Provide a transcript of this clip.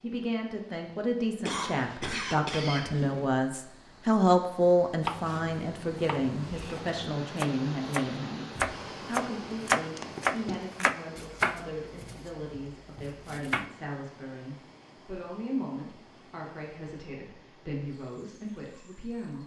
He began to think what a decent chap Dr. Martineau was, how helpful and fine and forgiving his professional training had made him, how completely he had ignored the smothered instabilities of their parting at Salisbury. But only a moment. Arkwright hesitated. Then he rose and went to the piano.